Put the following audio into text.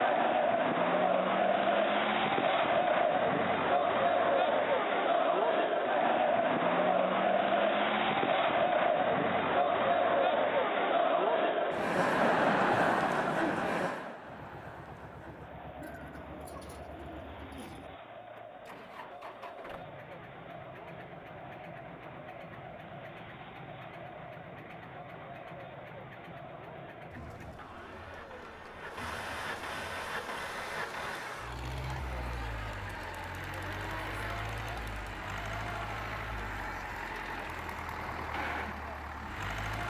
(no speech)